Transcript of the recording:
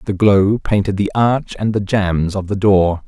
The glow painted the arch and the jambs of the door.